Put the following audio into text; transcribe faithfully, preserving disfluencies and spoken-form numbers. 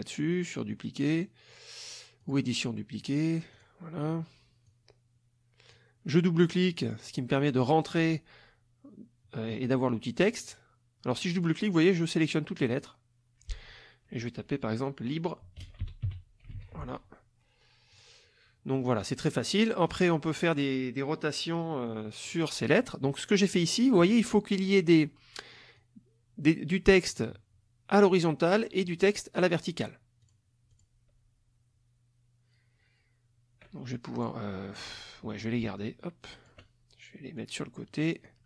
là-dessus, sur dupliquer, ou édition dupliquée, voilà. Je double-clique, ce qui me permet de rentrer euh, et d'avoir l'outil texte. Alors si je double-clique, vous voyez, je sélectionne toutes les lettres. Et je vais taper par exemple libre. Voilà. Donc voilà, c'est très facile. Après, on peut faire des, des rotations euh, sur ces lettres. Donc ce que j'ai fait ici, vous voyez, il faut qu'il y ait des, des, du texte à l'horizontale et du texte à la verticale. Donc je vais pouvoir... Euh, ouais, je vais les garder. Hop. Je vais les mettre sur le côté.